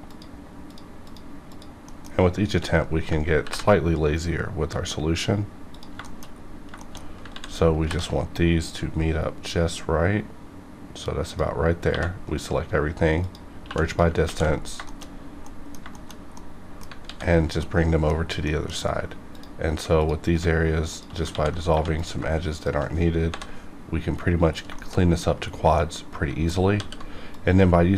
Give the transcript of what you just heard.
And with each attempt we can get slightly lazier with our solution. So we just want these to meet up just right. So that's about right there. We select everything, merge by distance, and just bring them over to the other side. And so with these areas, just by dissolving some edges that aren't needed, we can pretty much clean this up to quads pretty easily. And then by using